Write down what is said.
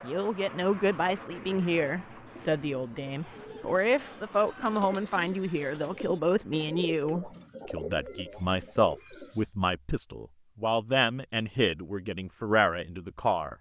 "You'll get no good by sleeping here," said the old dame. "For if the folk come home and find you here, they'll kill both me and you." "Killed that geek myself, with my pistol, while them and Hid were getting Ferrara into the car,"